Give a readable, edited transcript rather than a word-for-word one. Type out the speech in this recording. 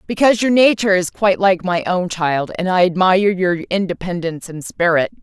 Because your nature is quite like my own child, and I admire your independence and spirit.